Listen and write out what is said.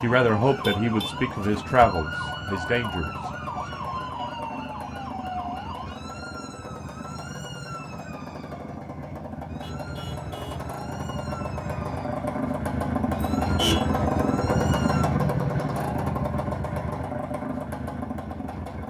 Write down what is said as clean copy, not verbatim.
He rather hoped that he would speak of his travels, his dangers.